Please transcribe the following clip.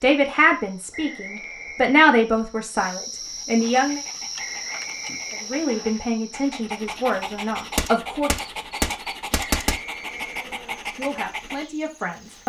David had been speaking, but now they both were silent, and the young man had really been paying attention to his words or not. Of course, you'll have plenty of friends.